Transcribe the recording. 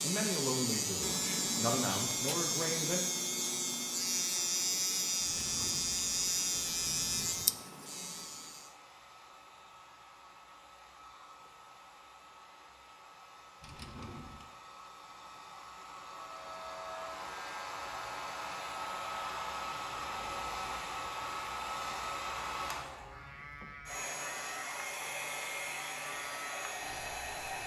Many a lonely village, not a mound, nor a grain